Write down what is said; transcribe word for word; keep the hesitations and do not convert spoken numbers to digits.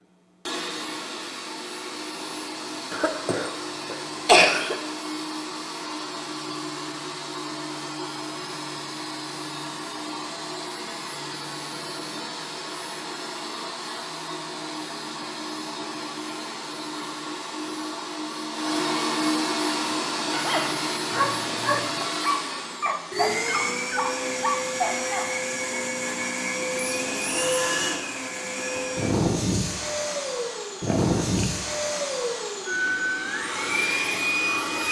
(no speech)